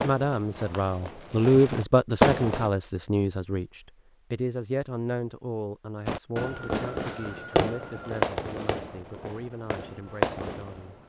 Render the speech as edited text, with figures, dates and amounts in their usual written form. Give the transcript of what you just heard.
Madame, said Raoul, the Louvre is but the second palace this news has reached. It is as yet unknown to all, and I have sworn to the Count de Guiche to remit this letter to your Majesty before even I should embrace my guardian.